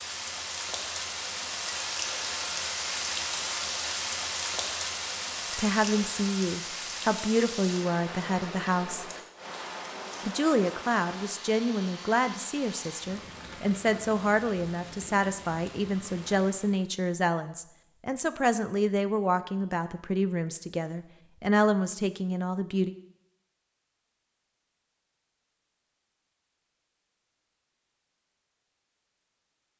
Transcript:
To heaven see you, how beautiful you are at the head of the house." Julia Cloud was genuinely glad to see her sister, and said so heartily enough to satisfy even so jealous a nature as Ellen's; and so presently they were walking about the pretty rooms together, and Ellen was taking in all the beauty